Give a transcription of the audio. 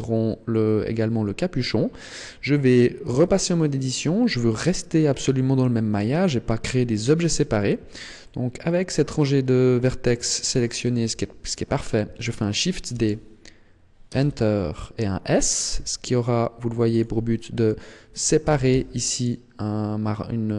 également le capuchon. Je vais repasser en mode édition, je veux rester absolument dans le même maillage et pas créer des objets séparés. Donc avec cette rangée de vertex sélectionnée, ce qui est parfait, je fais un Shift D, Enter et un S, ce qui aura, vous le voyez, pour but de séparer ici une